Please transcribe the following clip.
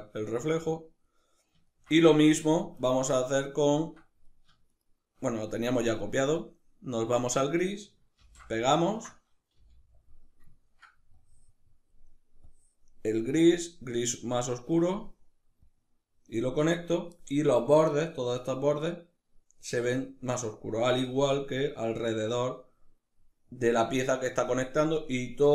el reflejo. Y lo mismo vamos a hacer con... Bueno, lo teníamos ya copiado. Nos vamos al gris, pegamos. El gris más oscuro. Y lo conecto. Y los bordes, todos estos bordes, se ven más oscuros. Al igual que alrededor de la pieza que está conectando y todo.